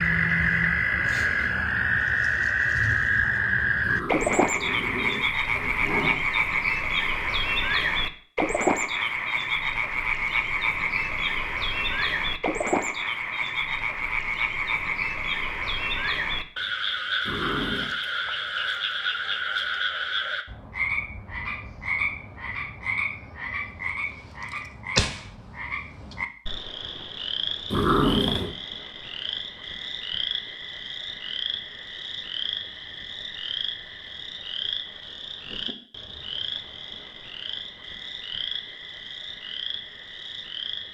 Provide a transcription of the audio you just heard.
(no speech)